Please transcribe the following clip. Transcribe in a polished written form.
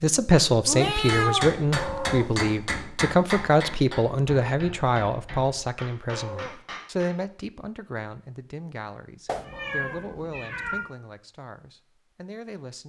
This epistle of St. Peter was written, we believe, to comfort God's people under the heavy trial of Paul's second imprisonment. So they met deep underground in the dim galleries, their little oil lamps twinkling like stars, and there they listened